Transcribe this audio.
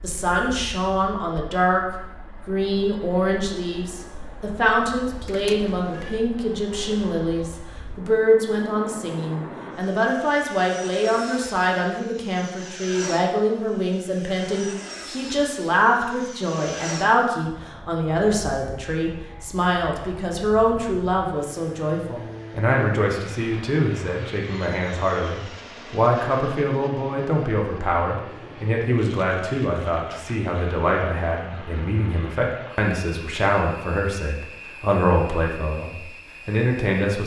The sun shone on the dark, green, orange leaves. The fountains played among the pink Egyptian lilies. The birds went on singing, and the butterfly's wife lay on her side under the camphor tree, waggling her wings and panting. He just laughed with joy, and Bauki, on the other side of the tree, smiled because her own true love was so joyful. And I rejoice to see you too, he said, shaking my hands heartily. Why, Copperfield, old boy, don't be overpowered. And yet he was glad too, I thought, to see how the delight I had in meeting him affected kindnesses were showered for her sake on her old playfellow, and entertained us with